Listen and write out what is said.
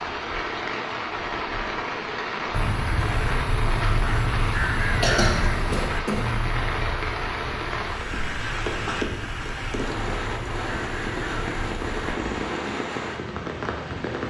(no speech)